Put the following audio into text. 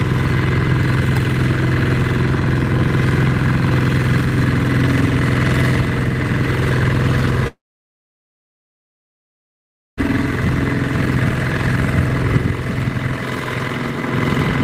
(no speech)